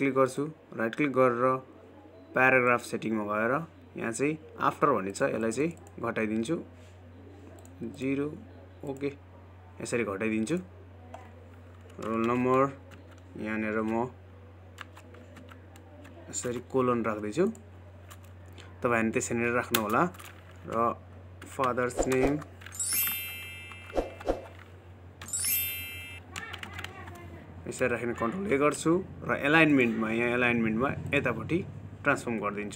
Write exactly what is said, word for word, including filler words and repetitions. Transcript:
click गर्छु right click गरेर paragraph सेटिङमा गएर यहाँ चाहिँ आफ्टर भन्ने छ यसलाई चाहिँ घटाइदिन्छु जीरो ओके यसरी घटाइदिन्छु रोल नम्बर यहाँनेर म यसरी कोलन राख्दै छु तपाईहरुले त्यसरी राख्नु होला र फादर्स नेम यसरी राख्ने कन्ट्रोल ए गर्छु र एलाइनमेन्टमा यहाँ एलाइनमेन्टमा यतापट्टि ट्रान्सफर्म गर्दिन्छु